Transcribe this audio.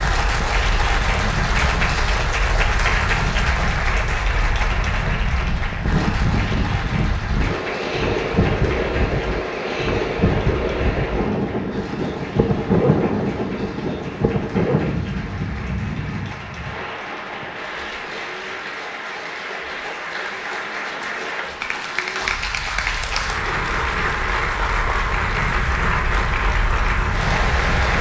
(no speech)